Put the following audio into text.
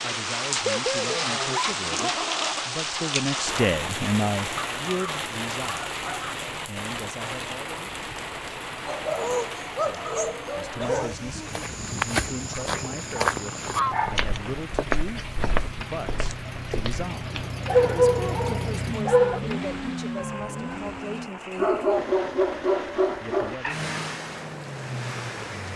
I desired him to let me consider it, but till the next day, and I would resign. And as I had already as to my business, to entrust my affairs with, I had little to do but to resolve. This first poison knew that each of us must have called latently. Yet the wedding